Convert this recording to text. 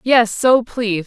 Yes, so please.